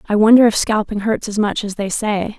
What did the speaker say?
I wonder if scalping hurts as much as they say.